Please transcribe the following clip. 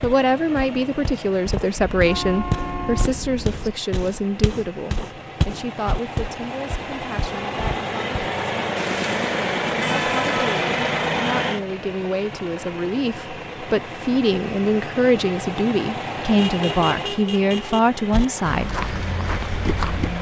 But whatever might be the particulars of their separation, her sister's affliction was indubitable, and she thought with the tenderest compassion that in Fabio's separation the psychology not merely giving way to as a relief, but feeding and encouraging as a duty. Came to the bar. He veered far to one side.